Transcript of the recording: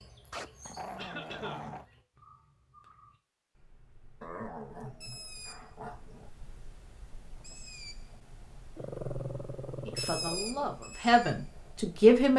For the love of heaven, to give him